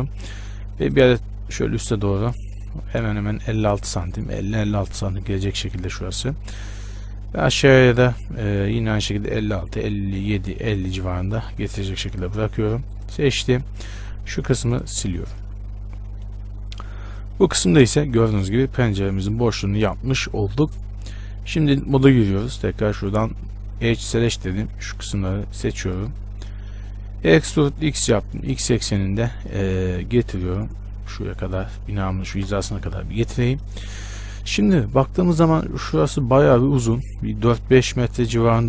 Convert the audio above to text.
Ve bir adet şöyle üste doğru hemen hemen 56 santim 50-56 santim gelecek şekilde şurası. Ve aşağıya da yine aynı şekilde 56, 57, 50 civarında getirecek şekilde bırakıyorum. Seçtim. Şu kısmı siliyorum. Bu kısımda ise gördüğünüz gibi penceremizin boşluğunu yapmış olduk. Şimdi moda giriyoruz. Tekrar şuradan Edge Select dedim. Şu kısımları seçiyorum. Extrude X yaptım. X ekseninde getiriyorum. Şuraya kadar, binamın şu hizasına kadar bir getireyim. Şimdi baktığımız zaman şurası bayağı bir uzun. Bir 4-5 metre civarında